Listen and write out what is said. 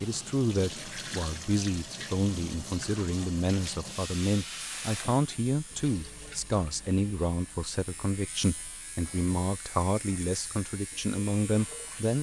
It is true that, while busied only in considering the manners of other men, I found here, too, scarce any ground for settled conviction, and remarked hardly less contradiction among them than